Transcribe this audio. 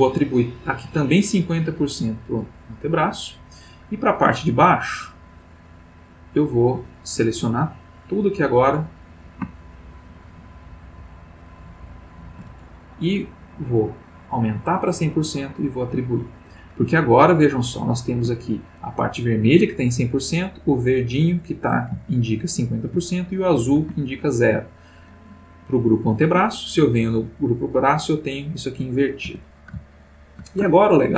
vou atribuir aqui também 50% para o antebraço. E para a parte de baixo, eu vou selecionar tudo aqui agora e vou aumentar para 100% e vou atribuir. Porque agora, vejam só, nós temos aqui a parte vermelha que está em 100%, o verdinho que indica 50% e o azul que indica 0. Para o grupo antebraço, se eu venho no grupo braço, eu tenho isso aqui invertido. E agora o legal